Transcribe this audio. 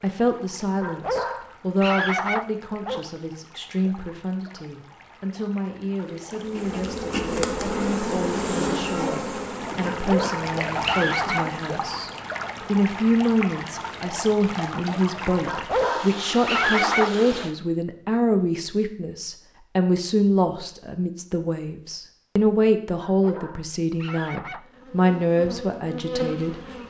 I felt the silence, although I was hardly conscious of its extreme profundity, until my ear was suddenly arrested by the cracking of oars near the shore and a person lying close to my house. In a few moments I saw him in his boat, which shot across the waters with an arrowy swiftness and was soon lost amidst the waves. In awake the whole of the preceding night, my nerves were agitated,